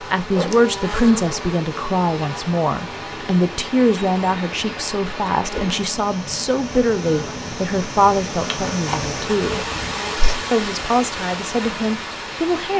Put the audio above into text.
At these words, the princess began to cry once more, and the tears ran down her cheeks so fast, and she sobbed so bitterly that her father felt quite miserable too. When his paws tied, he said to him, "Little hare,